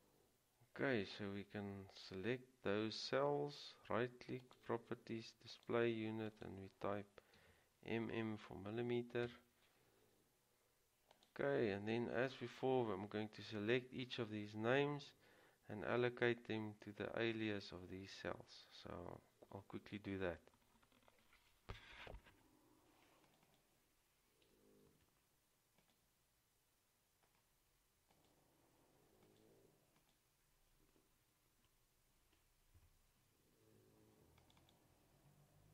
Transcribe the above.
Okay, so we can select those cells, right click, properties, display unit, and we type mm for millimeter. Okay, and then as before, I'm going to select each of these names and allocate them to the alias of these cells. So I'll quickly do that.